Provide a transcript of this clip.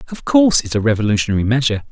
Of course it's a revolutionary measure.